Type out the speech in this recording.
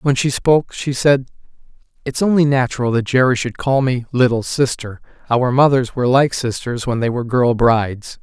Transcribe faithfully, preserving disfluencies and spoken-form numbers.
When she spoke, she said, "It's only natural that Jerry should call me little sister. Our mothers were like sisters when they were girl brides."